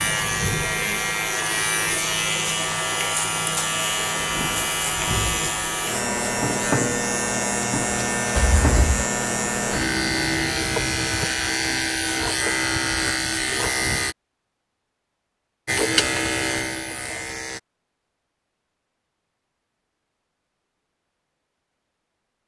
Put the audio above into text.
(no speech)